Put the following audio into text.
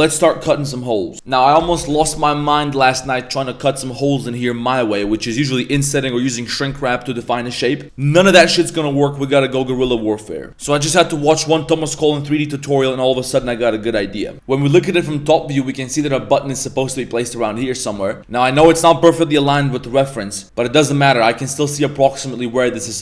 Let's start cutting some holes. Now, I almost lost my mind last night trying to cut some holes in here my way, which is usually insetting or using shrink wrap to define a shape. None of that shit's gonna work. We gotta go guerrilla warfare. So I just had to watch one Thomas Colin 3D tutorial and all of a sudden I got a good idea. When we look at it from top view, we can see that a button is supposed to be placed around here somewhere. Now, I know it's not perfectly aligned with the reference, but it doesn't matter. I can still see approximately where this is